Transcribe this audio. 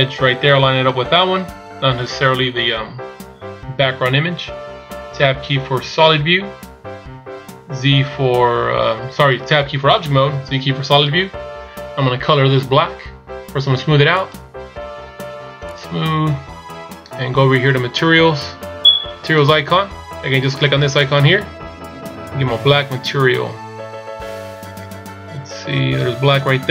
It's right there, line it up with that one, not necessarily the background image. Tab key for solid view, Z for tab key for object mode, Z key for solid view. I'm going to color this black. First I'm going to smooth it out, smooth, and go over here to materials icon. Again, just click on this icon here, give them a black material. Let's see, there's black right there.